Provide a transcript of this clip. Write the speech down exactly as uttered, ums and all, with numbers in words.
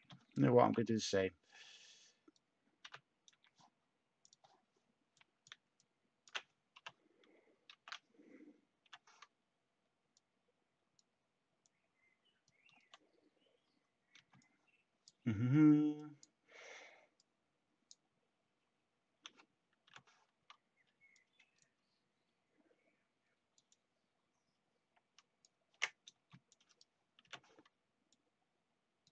You know what, I'm going to do the same. Mm-hmm.